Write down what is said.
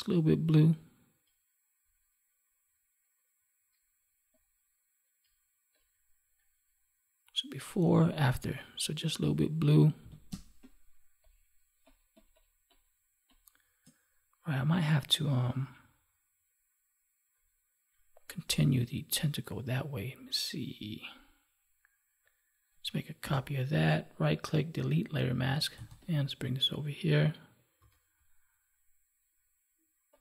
It's a little bit blue. So before, after. So just a little bit blue. All right, I might have to continue the tentacle that way. Let me see. Let's make a copy of that. Right click, delete layer mask. And let's bring this over here.